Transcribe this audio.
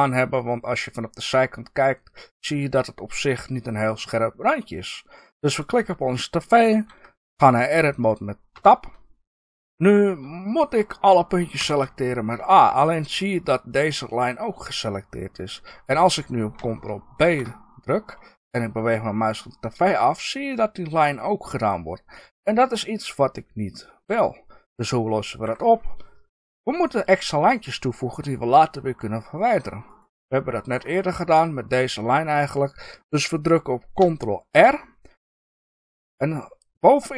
aan hebben, want als je vanaf de zijkant kijkt, zie je dat het op zich niet een heel scherp randje is. Dus we klikken op onze tv, gaan naar edit mode met tab. Nu moet ik alle puntjes selecteren met A, alleen zie je dat deze lijn ook geselecteerd is. En als ik nu op Ctrl-B druk en ik beweeg mijn muis van de tv af, zie je dat die lijn ook gedaan wordt. En dat is iets wat ik niet wil. Dus hoe lossen we dat op? We moeten extra lijntjes toevoegen die we later weer kunnen verwijderen. We hebben dat net eerder gedaan met deze lijn eigenlijk. Dus we drukken op Ctrl-R. En bovenin